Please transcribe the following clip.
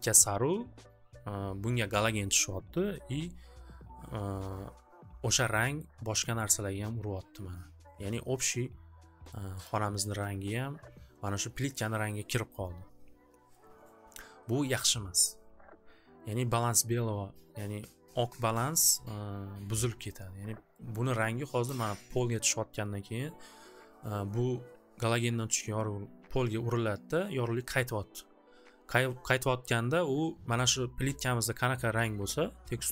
kasaru bunga galogen tushyapti и o'sha rang boshqa narsalarga ham uryapti mana. Ya'ni общий xonamizning rangi ham mana shu plitkani rangiga kirib qoldi. Bu yaxshi emas. Ya'ni balans belого, ya'ni oq balans buzilib ketadi. Ya'ni buni rangi hozir mana polga tushayotgandan keyin bu galogendan tushgan yorug'lik polga uriladi-da, yorug'lik qaytyapti. Qaytayotganda u mana shu plitkamizda qanaqa rang bo'lsa,